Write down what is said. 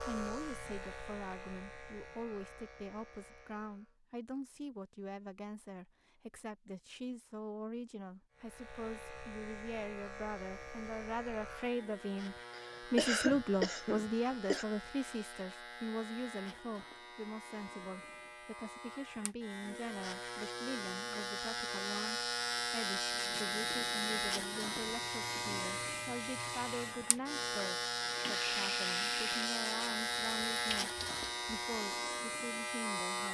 I know you say that for argument. You always take the opposite ground. I don't see what you have against her, except that she's so original. I suppose you revere your brother and are rather afraid of him. Mrs. Ludlow was the eldest of the 3 sisters and was usually thought the most sensible, the classification being in general that Lillian was the practical one, Edith the witty and Isabel the intellectual superior. "Well, bid father good night first," said Catherine, putting her arms round his neck before she could hinder her.